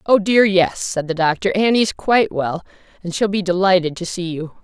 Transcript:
"Oh dear, yes," said the doctor. "Annie's quite well, and she'll be delighted to see you."